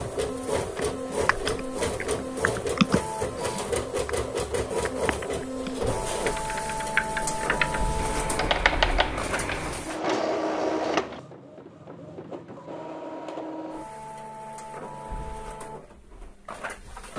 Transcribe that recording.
(no speech)